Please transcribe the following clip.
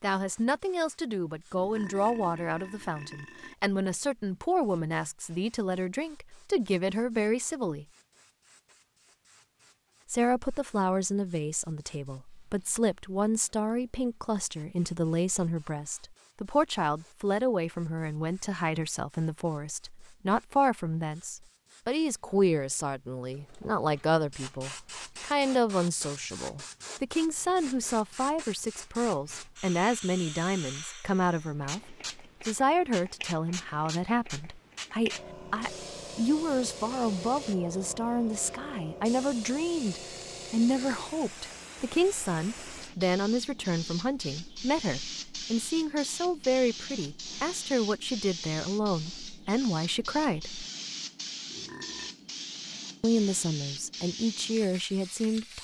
Thou hast nothing else to do but go and draw water out of the fountain, and when a certain poor woman asks thee to let her drink, to give it her very civilly." Sarah put the flowers in a vase on the table, but slipped one starry pink cluster into the lace on her breast. The poor child fled away from her and went to hide herself in the forest, not far from thence. "But he's queer, certainly, not like other people. Kind of unsociable." The king's son, who saw 5 or 6 pearls and as many diamonds come out of her mouth, desired her to tell him how that happened. You were as far above me as a star in the sky. I never dreamed and never hoped." The king's son, then on his return from hunting, met her, and seeing her so very pretty, asked her what she did there alone, and why she cried. Only in the summers, and each year she had seemed